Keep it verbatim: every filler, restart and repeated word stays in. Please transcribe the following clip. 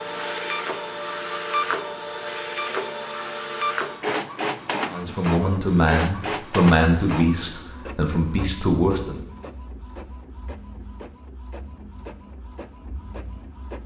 From woman to man, from man to beast, and from beast to worsted.